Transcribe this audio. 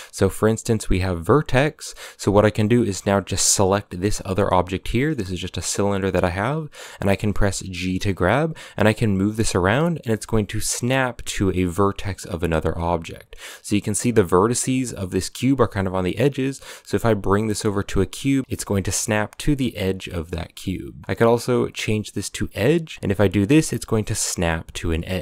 So for instance, we have vertex. So what I can do is now just select this other object here. This is just a cylinder that I have, and I can press G to grab, and I can move this around, and it's going to snap to a vertex of another object. So you can see the vertices of this cube are kind of on the edges. So if I bring this over to a cube, it's going to snap to the edge of that cube. I could also change this to edge, and if I do this, it's going to snap to an edge.